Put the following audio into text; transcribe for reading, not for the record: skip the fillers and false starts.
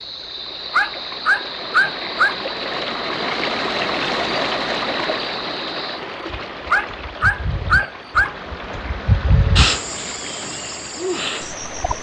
(no speech)